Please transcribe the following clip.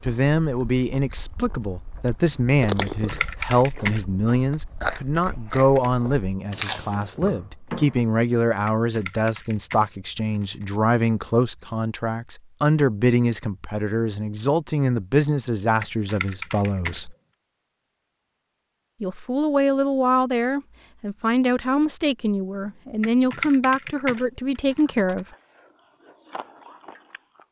To them, it will be inexplicable that this man with his health and his millions could not go on living as his class lived, keeping regular hours at desk and stock exchange, driving close contracts, underbidding his competitors, and exulting in the business disasters of his fellows. You'll fool away a little while there and find out how mistaken you were, and then you'll come back to Herbert to be taken care of.